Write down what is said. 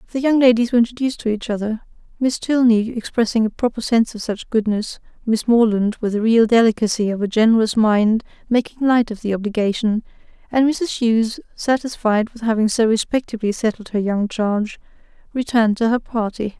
The young ladies were introduced to each other, Miss Tilney expressing a proper sense of such goodness, Miss Morland with the real delicacy of a generous mind making light of the obligation, and Mrs. Hughes, satisfied with having so respectably settled her young charge, returned to her party.